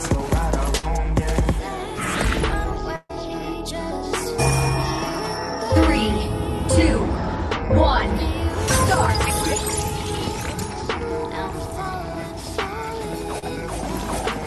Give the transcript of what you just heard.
(no speech)